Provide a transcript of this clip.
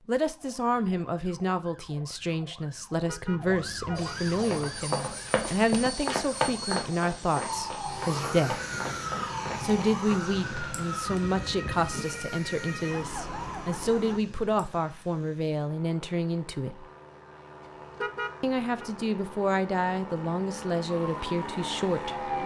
Let us disarm him of his novelty and strangeness. Let us converse and be familiar with him, and have nothing so frequent in our thoughts as death. So did we weep, and so much it cost us to enter into this, and so did we put off our former veil in entering into it. The thing I have to do before I die, the longest leisure would appear too short,